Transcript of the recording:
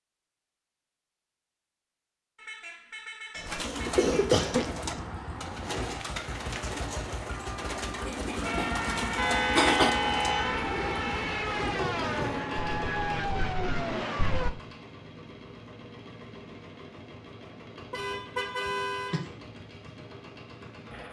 (no speech)